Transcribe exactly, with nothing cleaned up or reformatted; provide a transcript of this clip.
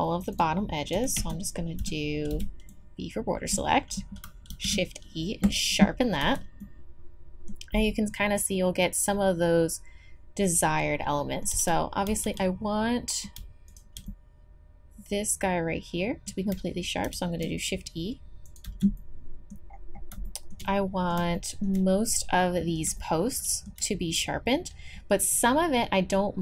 all of the bottom edges. So I'm just going to do B for border select, Shift E, and sharpen that. And you can kind of see you'll get some of those desired elements. So obviously I want this guy right here to be completely sharp, so I'm going to do Shift E. I want most of these posts to be sharpened, but some of it I don't